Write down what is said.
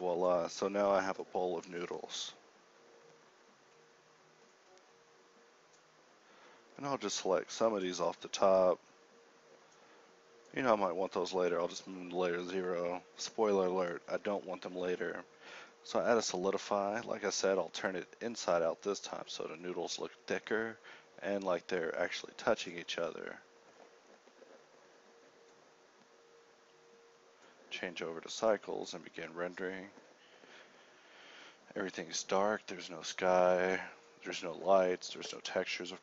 Voila, so now I have a bowl of noodles. And I'll just select some of these off the top. You know, I might want those later. I'll just move them to layer 0. Spoiler alert, I don't want them later. So I add a solidify. Like I said, I'll turn it inside out this time so the noodles look thicker and like they're actually touching each other. Change over to cycles and begin rendering. Everything's dark, there's no sky, there's no lights, there's no textures, of